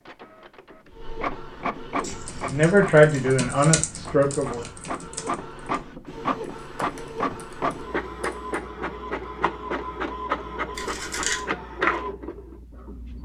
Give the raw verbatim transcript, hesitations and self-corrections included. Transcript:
Never tried to do an honest stroke of work.